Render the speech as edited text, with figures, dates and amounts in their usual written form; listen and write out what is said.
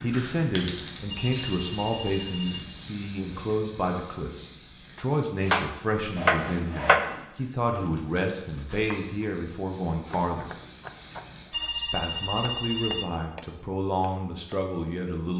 He descended and came to a small basin of sea enclosed by the cliffs. Troy's nature freshened within him. He thought he would rest and bathe here before going farther. Spasmodically revived to prolong the struggle yet a little